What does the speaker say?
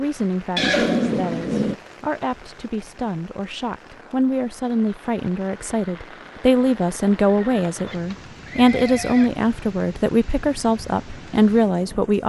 Reasoning faculties, that is, are apt to be stunned or shocked when we are suddenly frightened or excited. They leave us and go away, as it were, and it is only afterward that we pick ourselves up and realize what we